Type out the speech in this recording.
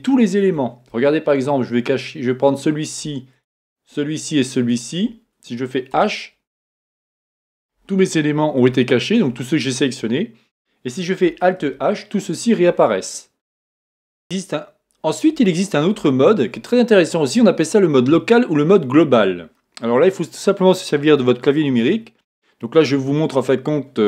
tous les éléments. Regardez par exemple, je vais prendre celui-ci, celui-ci et celui-ci. Si je fais H, tous mes éléments ont été cachés, donc tous ceux que j'ai sélectionnés. Et si je fais Alt H, tous ceux-ci réapparaissent. Ensuite, il existe un autre mode qui est très intéressant aussi, on appelle ça le mode local ou le mode global. Alors là, il faut tout simplement se servir de votre clavier numérique. Donc là, je vous montre en fin de compte